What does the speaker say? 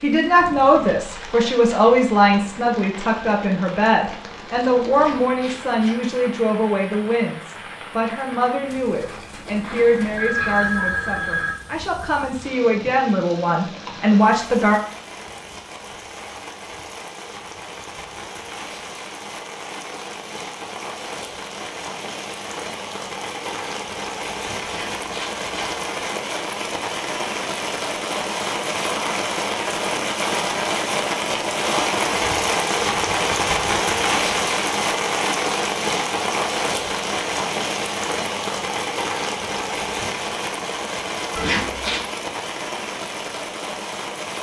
She did not know this, for she was always lying snugly tucked up in her bed, and the warm morning sun usually drove away the winds. But her mother knew it, and feared Mary's garden would suffer. "I shall come and see you again, little one, and watch the garden."